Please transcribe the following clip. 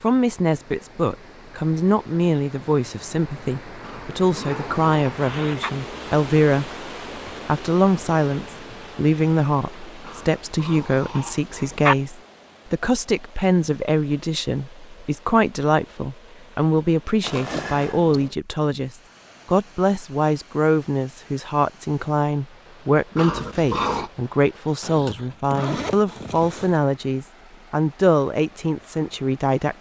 From Miss Nesbit's book comes not merely the voice of sympathy, but also the cry of revolution. Elvira, after long silence, leaving the heart, steps to Hugo and seeks his gaze. The caustic pens of erudition is quite delightful, and will be appreciated by all Egyptologists. God bless wise Grosvenors whose hearts incline, workmen to fate and grateful souls refined. Full of false analogies and dull 18th century didactics,